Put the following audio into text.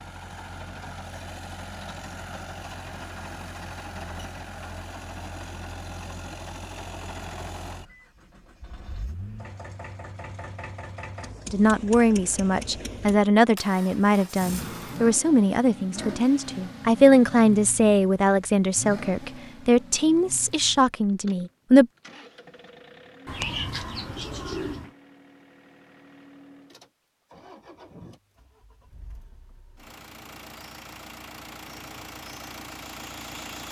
Did not worry me so much as at another time it might have done. There were so many other things to attend to. I feel inclined to say with Alexander Selkirk, their tameness is shocking to me. When